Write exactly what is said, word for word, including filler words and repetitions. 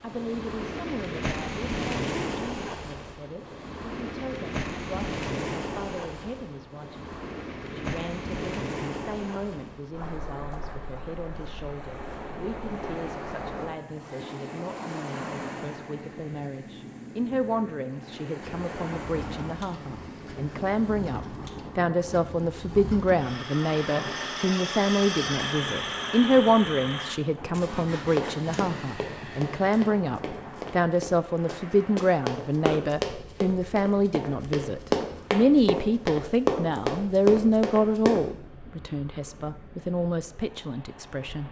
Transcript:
I believe it is somewhere in the Bible that Jesus once said it when he told us to be watchful as our Father in heaven is watching. She ran to him and in the same moment was in his arms with her head on his shoulder, weeping tears of such gladness as she had not known since the first week of their marriage. In her wanderings she had come upon the breach in the ha-ha, and clambering up, found herself on the forbidden ground of a neighbour whom the family did not visit. In her wanderings she had come upon the breach in the ha-ha, and clambering up, found herself on the forbidden ground of a neighbour whom the family did not visit. "Many people think now there is no God at all," returned Hesper, with an almost petulant expression.